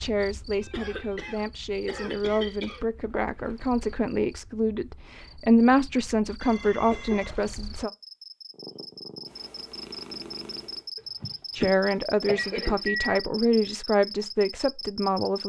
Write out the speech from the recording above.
Chairs, lace petticoat, lampshades, and irrelevant bric-a-brac are consequently excluded, and the master's sense of comfort often expresses itself chair and others of the puffy type already described as the accepted model of